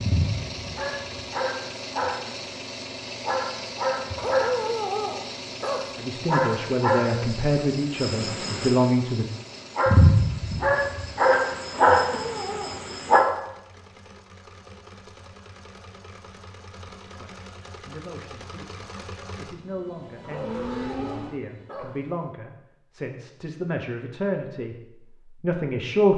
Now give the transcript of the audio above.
Distinguish whether they are compared with each other as belonging to the devotion. It is no longer endless. The idea can be longer, since it is the measure of eternity. Nothing is short